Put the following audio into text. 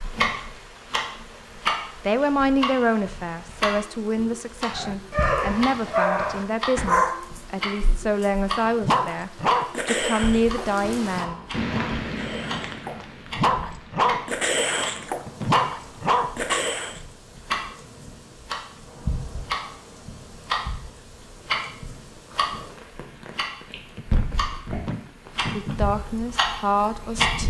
They were minding their own affairs so as to win the succession, and never found it in their business, at least so long as I was there, to come near the dying man. With darkness, hard or